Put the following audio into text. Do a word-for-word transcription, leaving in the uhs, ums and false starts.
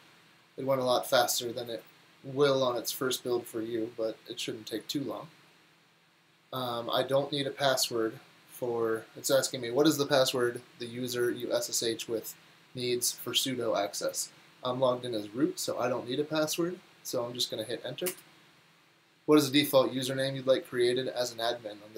it went a lot faster than it will on its first build for you, but it shouldn't take too long. Um, I don't need a password for, it's asking me, what is the password the user you S S H with needs for sudo access? I'm logged in as root, so I don't need a password, so I'm just going to hit enter. What is the default username you'd like created as an admin on